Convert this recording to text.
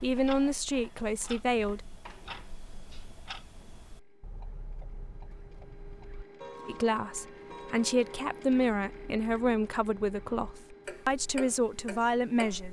even on the street closely veiled. Glass, and she had kept the mirror in her room covered with a cloth. Obliged to resort to violent measures.